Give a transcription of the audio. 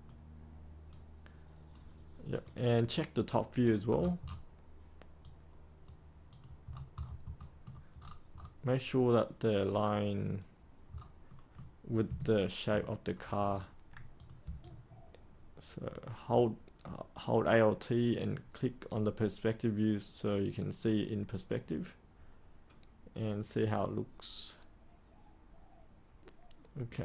Yeah, and check the top view as well. Make sure that the line with the shape of the car. So hold Alt and click on the perspective view so you can see in perspective and see how it looks. Okay.